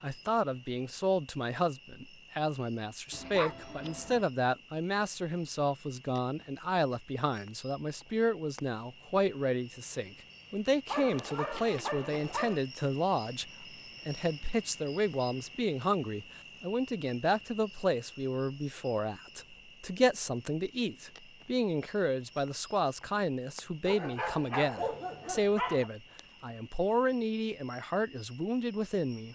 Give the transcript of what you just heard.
I thought of being sold to my husband, as my master spake, but instead of that, my master himself was gone, and I left behind, so that my spirit was now quite ready to sink. When they came to the place where they intended to lodge, and had pitched their wigwams, being hungry, I went again back to the place we were before at, to get something to eat, being encouraged by the squaw's kindness, who bade me come again. I say with David, "I am poor and needy, and my heart is wounded within me."